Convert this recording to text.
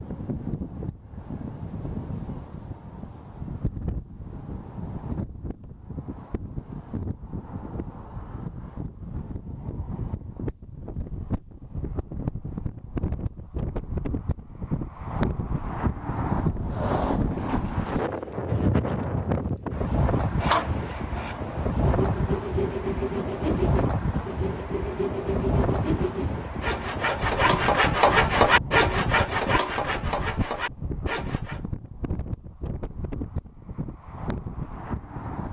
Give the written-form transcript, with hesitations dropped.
(no speech)